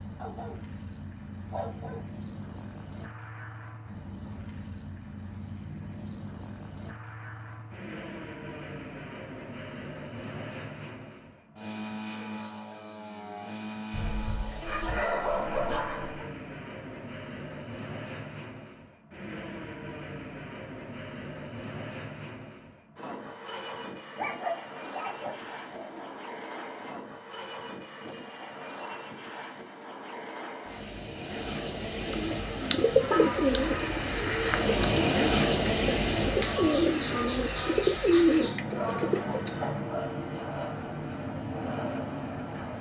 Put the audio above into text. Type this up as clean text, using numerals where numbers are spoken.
(no speech)